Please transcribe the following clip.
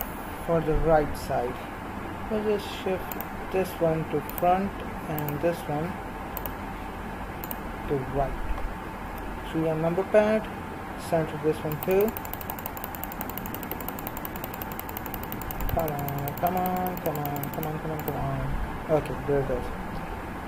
for the right side. We'll just shift this one to front and this one to right. 3M number pad, center this one too. Come on. Okay, there it is.